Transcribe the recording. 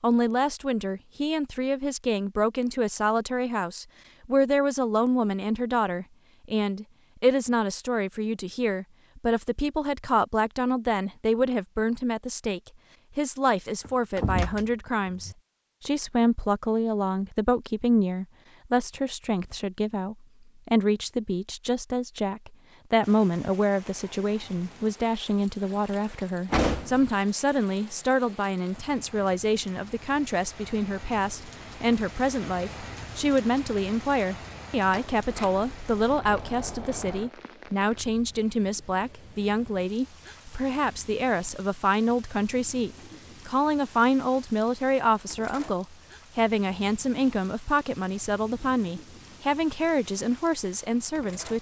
Only last winter he and 3 of his gang broke into a solitary house where there was a lone woman and her daughter, and it is not a story for you to hear, but if the people had caught Black Donald then they would have burned him at the stake. His life is forfeit by 100 crimes." She swam pluckily along, the boat keeping near, lest her strength should give out, and reached the beach just as Jack, that moment aware of the situation, was dashing into the water after her. Sometimes, suddenly, startled by an intense realization of the contrast between her past and her present life, she would mentally inquire, "I, Capitola, the little outcast of the city, now changed into Miss Black, the young lady, perhaps the heiress of a fine old country seat, calling a fine old military officer uncle, having a handsome income of pocket money settled upon me, having carriages and horses and servants to